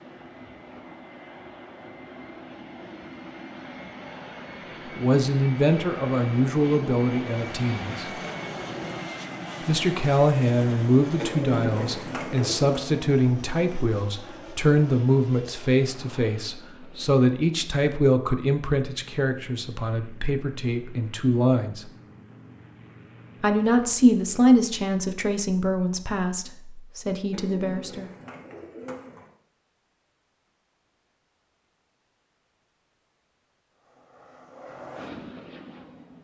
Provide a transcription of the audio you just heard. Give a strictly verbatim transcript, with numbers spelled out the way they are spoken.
was an inventor of unusual ability at teams. Mister Callahan removed the two dials and substituting type wheels turned the movements face to face so that each type wheel could imprint its characters upon a paper tape in two lines. "I do not see the slightest chance of tracing Berwin's past," said he to the barrister.